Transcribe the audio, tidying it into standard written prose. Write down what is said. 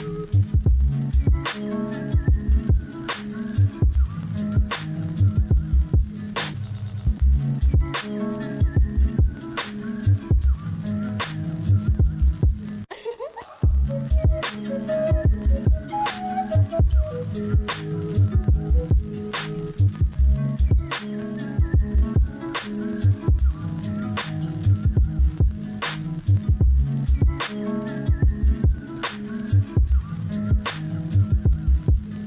(no speech)